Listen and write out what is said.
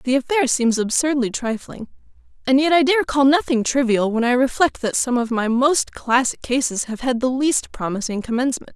The affair seems absurdly trifling, and yet I dare call nothing trivial when I reflect that some of my most classic cases have had the least promising commencement.